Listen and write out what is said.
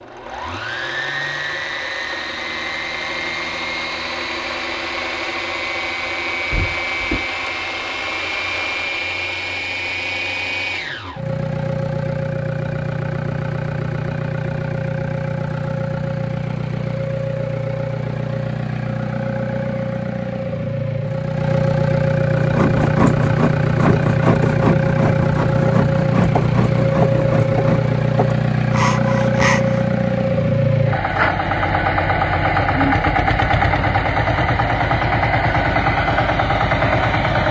(no speech)